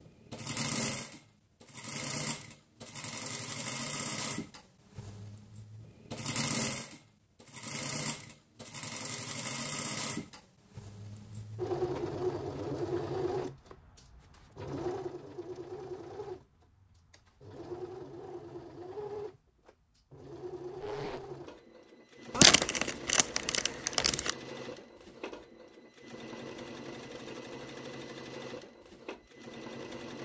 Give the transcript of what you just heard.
(no speech)